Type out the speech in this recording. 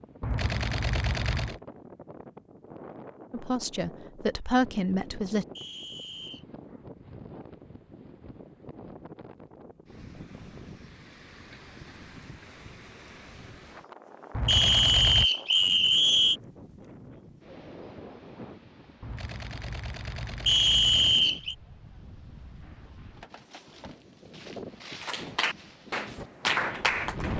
Posture that Perkin met with little.